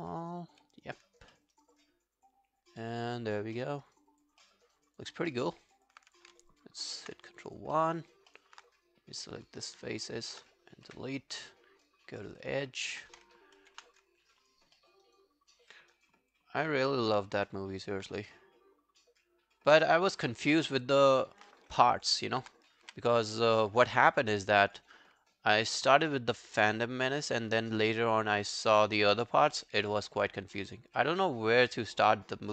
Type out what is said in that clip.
Yep. And there we go. Looks pretty cool. Let's hit Control 1. We select this faces and delete. Go to the edge. I really love that movie, seriously. But I was confused with the parts, you know, because what happened is that I started with the Phantom Menace and then later on I saw the other parts. It was quite confusing. I don't know where to start the movie.